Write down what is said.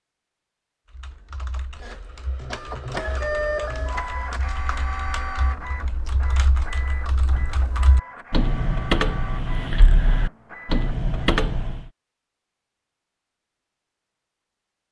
(no speech)